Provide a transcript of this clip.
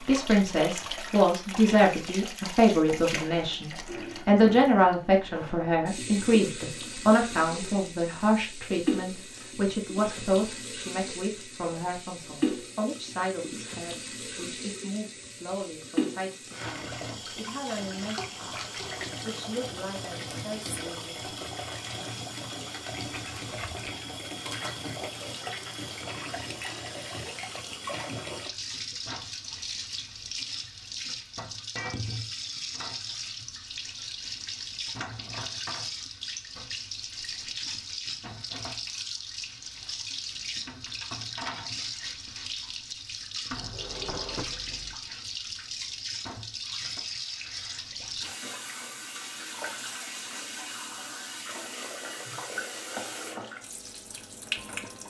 This princess was deservedly a favorite of the nation, and the general affection for her increased on account of the harsh treatment which it was thought she met with from her consort. On each side of his head, which it moved slowly from side to side, it had an immense heart, which looked like an excelsior.